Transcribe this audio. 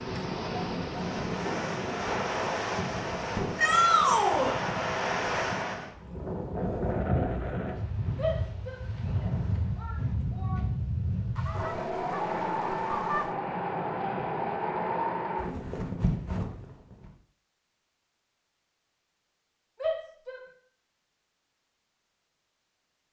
(no speech)